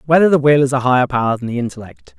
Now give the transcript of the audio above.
whether the will is a higher power than the intellect.